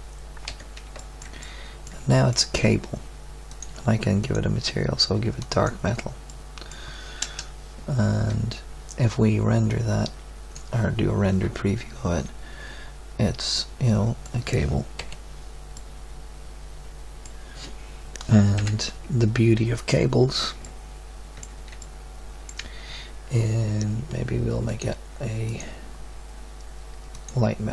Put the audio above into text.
Now it's a cable. I can give it a material, so I'll give it dark metal. And if we render that, or do a rendered preview of it, it's, you know, a cable. And the beauty of cables, and maybe we'll make it a light metal.